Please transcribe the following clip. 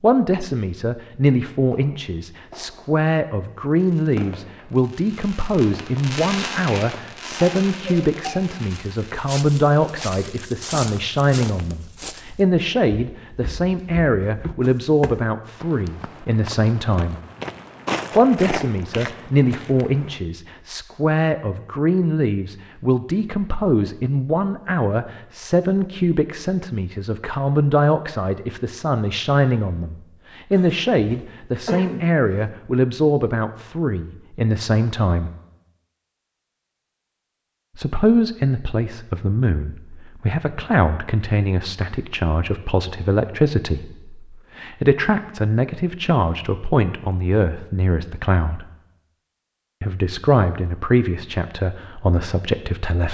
1 decimeter, nearly 4 inches, square of green leaves will decompose in 1 hour 7 cubic centimeters of carbon dioxide if the sun is shining on them. In the shade, the same area will absorb about 3 in the same time. 1 decimeter, nearly 4 inches, square of green leaves will decompose in 1 hour 7 cubic centimeters of carbon dioxide if the sun is shining on them. In the shade, the same area will absorb about 3 in the same time. Suppose in the place of the moon we have a cloud containing a static charge of positive electricity. It attracts a negative charge to a point on the Earth nearest the cloud. We have described in a previous chapter on the subject of telepathy.